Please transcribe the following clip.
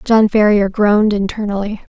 John Ferrier groaned internally.